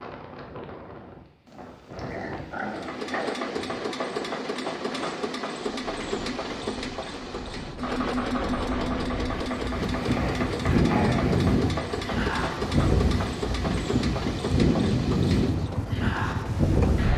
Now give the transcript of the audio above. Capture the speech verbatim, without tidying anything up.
(no speech)